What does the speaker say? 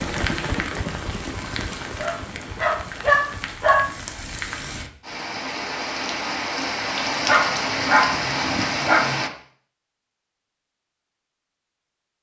(no speech)